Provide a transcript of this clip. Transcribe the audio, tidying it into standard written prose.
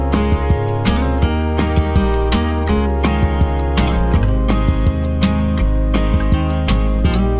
(no speech)